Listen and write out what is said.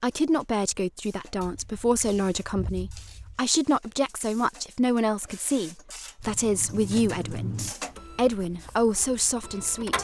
I could not bear to go through that dance before so large a company. I should not object so much if no one else could see. That is, with you, Edwin. Edwin, oh, so soft and sweet.